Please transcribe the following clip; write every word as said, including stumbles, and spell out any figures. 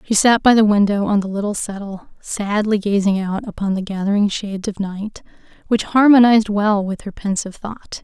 She sat by the window on the little settle, sadly gazing out upon the gathering shades of night, which harmonized well with her pensive thought.